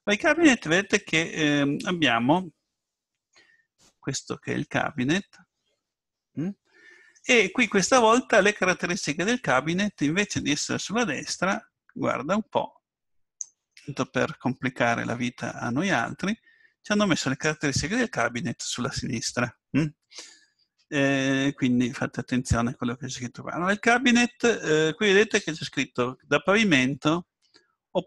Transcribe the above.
Poi cabinet, vedete che abbiamo questo che è il cabinet. E qui questa volta le caratteristiche del cabinet, invece di essere sulla destra, guarda un po', tanto per complicare la vita a noi altri, ci hanno messo le caratteristiche del cabinet sulla sinistra. Quindi fate attenzione a quello che c'è scritto qua. Allora, il cabinet, qui vedete che c'è scritto da pavimento